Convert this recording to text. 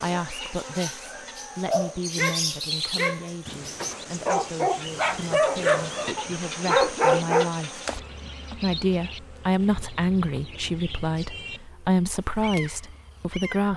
I ask but this, let me be remembered in coming ages, and add those years to my fame you have wrecked on my life. My dear, I am not angry, she replied. I am surprised. Over the grass